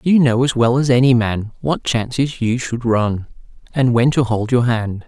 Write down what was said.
You know as well as any man what chances you should run, and when to hold your hand.